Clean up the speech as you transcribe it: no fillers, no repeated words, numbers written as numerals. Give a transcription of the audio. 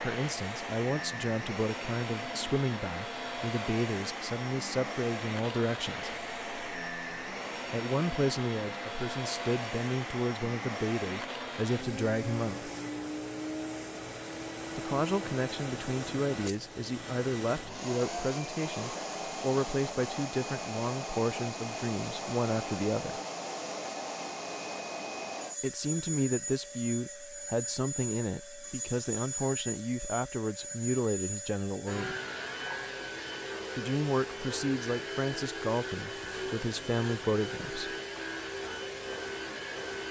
For instance, I once dreamt about a kind of swimming bath where the bathers suddenly separated in all directions. At one place on the edge, a person stood bending towards one of the bathers as if to drag him out. The causal connection between two ideas is either left without presentation or replaced by two different long portions of dreams, one after the other. It seemed to me that this view had something in it, because the unfortunate youth afterwards mutilated his genital organ. The dream work proceeds like Francis Galton with his family photographs.